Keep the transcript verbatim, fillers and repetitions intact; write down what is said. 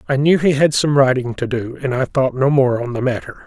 I knew he had some writing to do, and I thought no more on the matter.